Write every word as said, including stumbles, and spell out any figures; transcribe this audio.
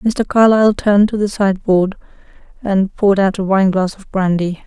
Mister Carlyle turned to the sideboard and poured out a wine glass of brandy.